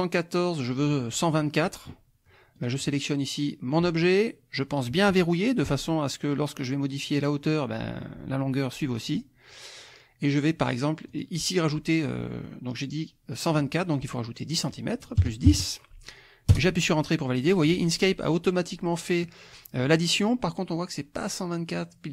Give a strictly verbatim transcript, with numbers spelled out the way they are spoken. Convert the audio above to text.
cent quatorze, je veux cent vingt-quatre. Ben, je sélectionne ici mon objet, je pense bien verrouiller de façon à ce que lorsque je vais modifier la hauteur, ben, la longueur suive aussi. Et je vais par exemple ici rajouter, euh, donc j'ai dit cent vingt-quatre, donc il faut rajouter dix centimètres, plus dix. J'appuie sur Entrée pour valider. Vous voyez, Inkscape a automatiquement fait euh, l'addition. Par contre, on voit que c'est pas cent vingt-quatre